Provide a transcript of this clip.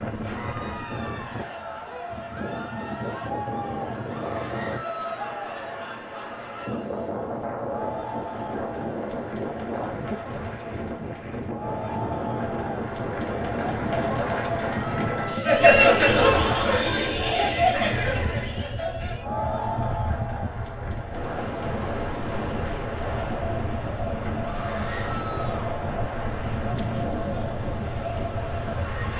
(no speech)